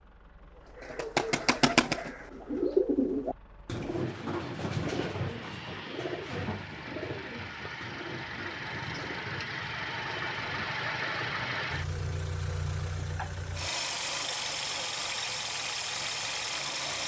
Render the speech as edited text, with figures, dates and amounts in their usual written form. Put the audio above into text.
(no speech)